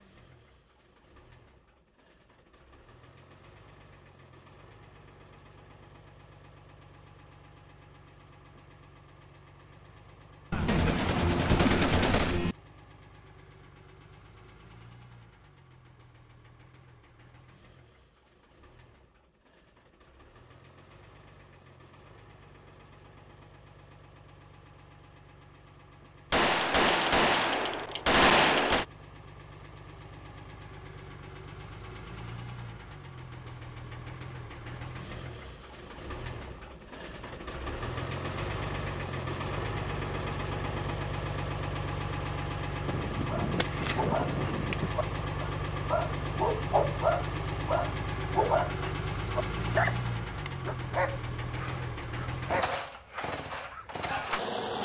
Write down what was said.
(no speech)